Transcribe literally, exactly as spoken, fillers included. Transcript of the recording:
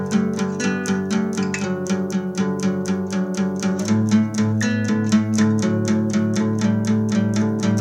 (no speech)